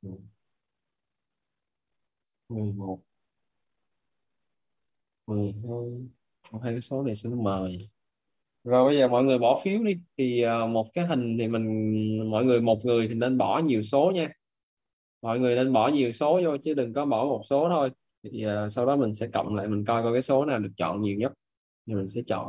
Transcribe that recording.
Ừ. 11, 12. Hai cái số này xin mời. Rồi bây giờ mọi người bỏ phiếu đi. Thì một cái hình thì mọi người một người thì nên bỏ nhiều số nha. Mọi người nên bỏ nhiều số vô chứ đừng có bỏ một số thôi. Thì sau đó mình sẽ cộng lại mình coi coi cái số nào được chọn nhiều nhất thì mình sẽ chọn.